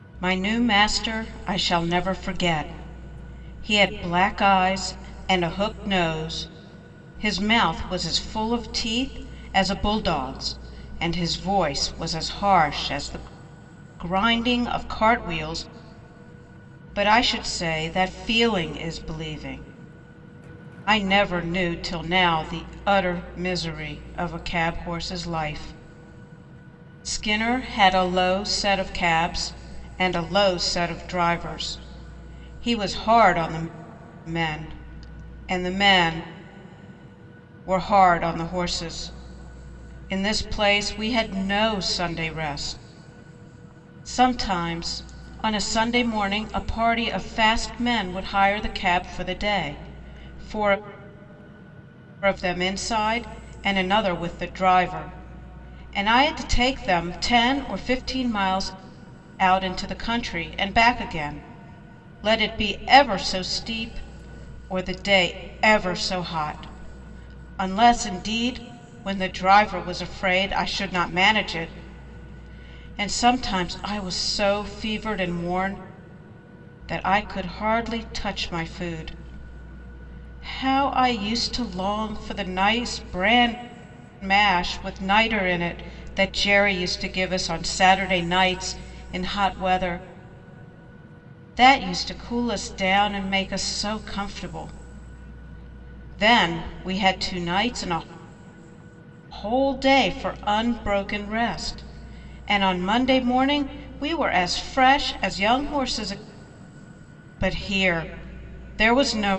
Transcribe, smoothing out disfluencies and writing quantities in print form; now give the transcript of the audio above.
My new master I shall never forget. He had black eyes and a hooked nose. His mouth was as full of teeth as a bulldog's, and his voice was as harsh as the grinding of cartwheels. But I should say that feeling is believing. I never knew till now the utter misery of a cab horse's life. Skinner had a low set of cabs and a low set of drivers. He was hard on the men, and the men were hard on the horses. In this place we had no Sunday rest. Sometimes, on a Sunday morning, a party of fast men would hire the cab for the day, 4 of them inside and another with the driver, and I had to take them 10 or 15 miles out into the country and back again, let it be ever so steep or the day ever so hot, unless indeed when the driver was afraid I should not manage it. And sometimes I was so fevered and worn that I could hardly touch my food. How I used to long for the nice bran mash with niter in it that Jerry used to give us on Saturday nights in hot weather. That used to cool us down and make us so comfortable. Then we had 2 nights and a whole day for unbroken rest, and on Monday morning we were as fresh as young horses. But here there was no